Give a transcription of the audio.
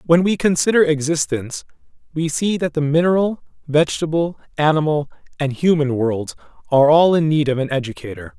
When we consider existence, we see that the mineral, vegetable, animal, and human worlds are all in need of an educator.